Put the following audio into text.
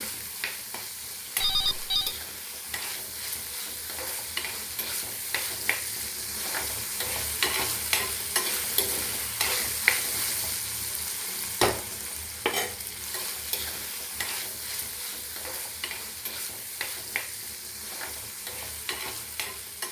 (no speech)